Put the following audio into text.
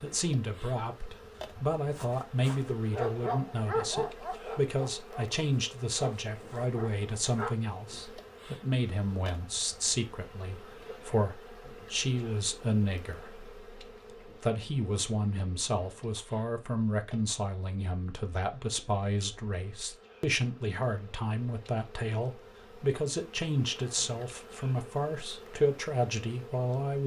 It seemed abrupt, but I thought maybe the reader wouldn't notice it, because I changed the subject right away to something else. It made him wince secretly, for she was a nigger. That he was one himself was far from reconciling him to that despised race. Sufficiently hard time with that tale, because it changed itself from a farce to a tragedy while I